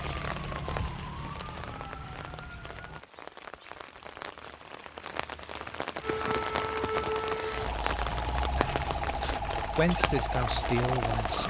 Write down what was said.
Whence didst thou steal once